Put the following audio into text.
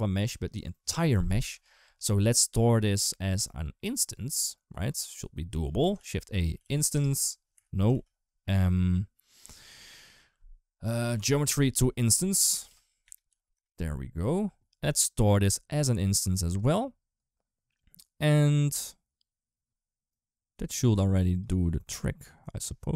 one mesh, but the entire mesh. So let's store this as an instance, right? Should be doable. Shift-A, instance, no. Geometry to instance. There we go. Let's store this as an instance as well. And that should already do the trick, I suppose.